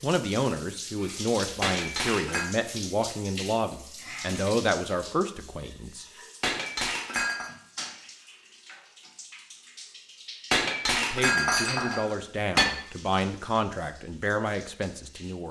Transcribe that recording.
One of the owners, who was north buying material, met me walking in the lobby, and though that was our first acquaintance, he paid me $200 down to bind the contract and bear my expenses to New Orleans.